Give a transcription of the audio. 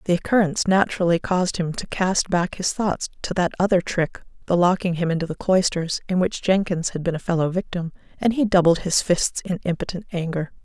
The occurrence naturally caused him to cast back his thoughts to that other trick, the locking him into the cloisters, in which Jenkins had been a fellow victim, and he doubled his fists in impotent anger.